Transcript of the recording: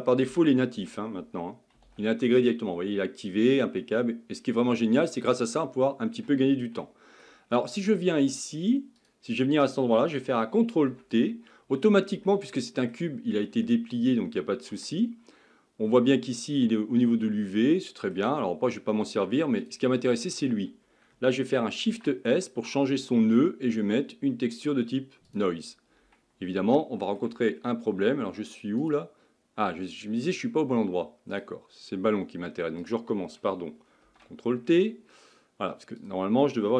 Par défaut, il est natif maintenant. Il est intégré directement. Vous voyez, il est activé, impeccable. Et ce qui est vraiment génial, c'est grâce à ça, on va pouvoir un petit peu gagner du temps. Alors, si je viens ici, si je vais venir à cet endroit-là, je vais faire un CTRL-T. Automatiquement, puisque c'est un cube, il a été déplié, donc il n'y a pas de souci. On voit bien qu'ici, il est au niveau de l'UV, c'est très bien. Alors, moi, je ne vais pas m'en servir, mais ce qui va m'intéresser, c'est lui. Là, je vais faire un Shift-S pour changer son nœud et je vais mettre une texture de type Noise. Évidemment, on va rencontrer un problème. Alors, je suis où là? Ah, je me disais, je ne suis pas au bon endroit. D'accord, c'est le ballon qui m'intéresse. Donc, je recommence, pardon. CTRL-T. Voilà, parce que normalement, je devais avoir